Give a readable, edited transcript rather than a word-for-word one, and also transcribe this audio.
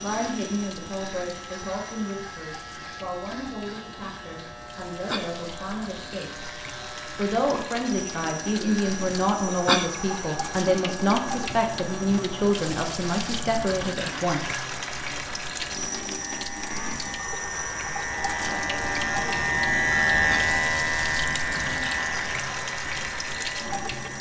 While hidden in the cupboard resulting whispers, while one holds the captive and the other will find their escape. For though a friendly tribe, these Indians were not Onawanda's people, and they must not suspect that he knew the children, else he might be separated at once.